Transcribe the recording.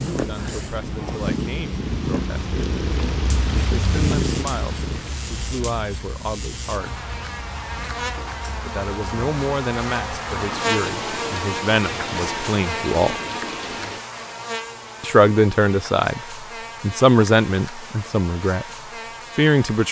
done so pressed until I came, he protested. His thin lips smiled. His blue eyes were oddly hard. But that it was no more than a mask for his fury, and his venom was plain to all. He shrugged and turned aside, in some resentment and some regret, fearing to betray